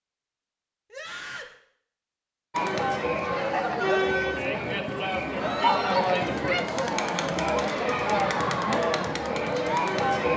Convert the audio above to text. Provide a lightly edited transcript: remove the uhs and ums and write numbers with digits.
(no speech)